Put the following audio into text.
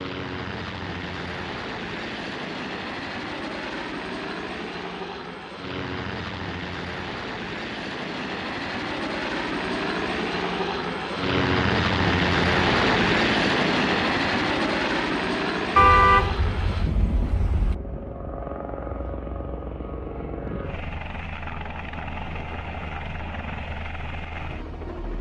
(no speech)